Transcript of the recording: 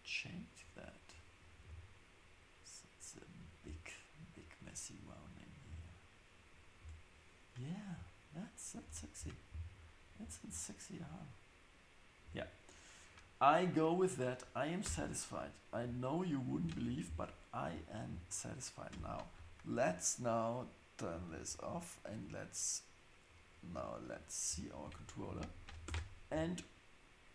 change that. So it's a big messy rounding here. Yeah, that's sexy. That's a sexy arm. Yeah, I go with that. I am satisfied. I know you wouldn't believe, but I am satisfied now. Let's now turn this off and let's see our controller. And